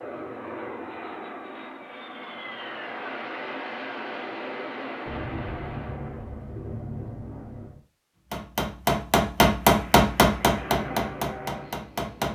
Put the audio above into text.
(no speech)